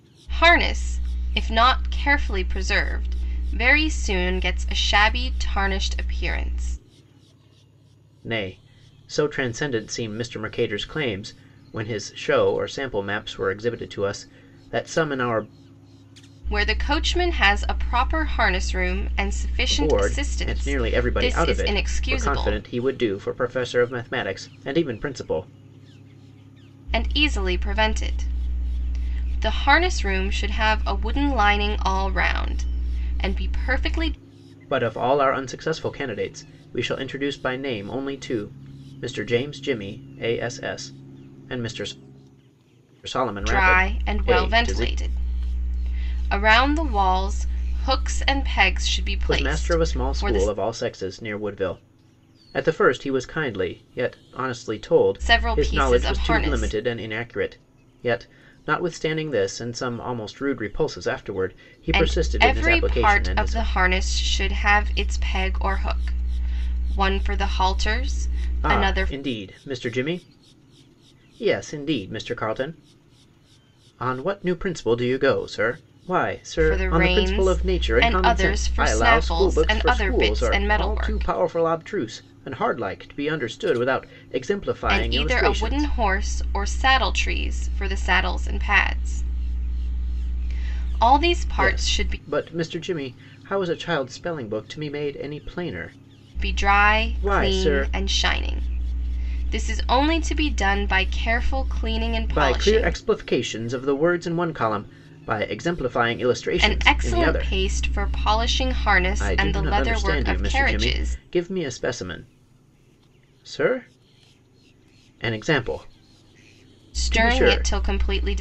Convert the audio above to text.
Harness, if not carefully preserved, very soon gets a shabby, tarnished appearance. Nay, so transcendent seem Mr. Mercator's claims, when his show or sample maps were exhibited to us, that some in our where the coachman has a proper harness room and sufficient assistance, and nearly everybody this out of it, inexcusable. We're confident he would do for professor of mathematics and even principal, and easily prevented. The harness room should have a wooden lining all round, and be perfectly. But of all our unsuccessful candidates, we shall introduce by name only two, Mr. James Jimmy, ASS, and Mr. Solomon dry Rapid, and well ventilated. Around the walls, hooks and pegs should be placed. Was master of a small school of all sexes near Woodville. At the first he was kindly, yet honestly told his knowledge was too limited and inaccurate. Yet, notwithstanding this and some almost rude repulses afterward, he persisted in his application. Every part of the harness should have its peg or hook. One for the halters, another. Indeed, Mr. Jimmy? Yes, indeed, Mr. Carleton. On what new principle do you go, sir? Why, sir, on the principle of nature and common sense. I allow schoolbooks and other bits and metalwork. All too powerful obtruse and hard-like to be understood without exemplifying illustrations. And either a wooden horse or saddle trees for the saddles and pads. All these parts should be. But, Mr. Jimmy, how is a child's spelling book to be made any plainer? Be dry, clean, and shining. This is only to be done by careful cleaning and polishing. By clear explications of the words in one column, by exemplifying illustrations in the other. An excellent paste for polishing harness and the leather work of carriages. Jimmy. Give me a specimen. Sir? An example. Stirring it till completely